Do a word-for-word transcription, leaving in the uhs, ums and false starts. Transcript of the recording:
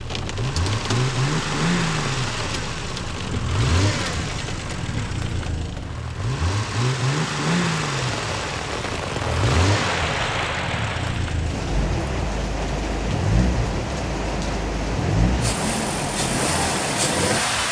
(no speech)